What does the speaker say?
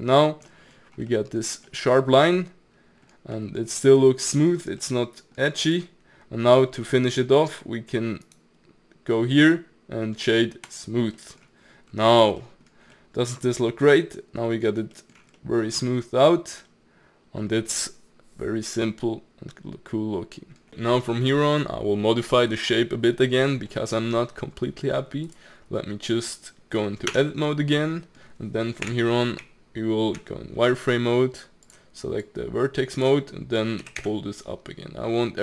Now we get this sharp line, and it still looks smooth, it's not edgy. And now to finish it off, we can go here and shade smooth. Now, doesn't this look great? Now we get it very smoothed out, and it's very simple and cool looking. Now from here on I will modify the shape a bit again, because I'm not completely happy. Let me just go into edit mode again, and then from here on we will go in wireframe mode, select the vertex mode, and then pull this up again. I want